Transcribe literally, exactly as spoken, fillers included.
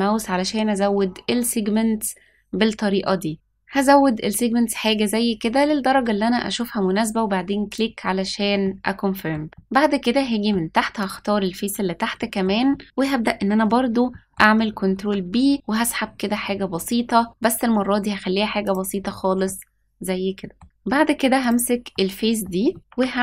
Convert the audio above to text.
ماوس علشان ازود السيجمنتس بالطريقة دي. هزود السيجمنتس حاجة زي كده للدرجة اللي انا اشوفها مناسبة وبعدين كليك علشان اكونفيرم. بعد كده هاجي من تحت هختار الفيس اللي تحت كمان وهبدأ ان انا برضو اعمل كنترول بي وهسحب كده حاجة بسيطة، بس المرة دي هخليها حاجة بسيطة خالص زي كده. بعد كده همسك الفيس دي وه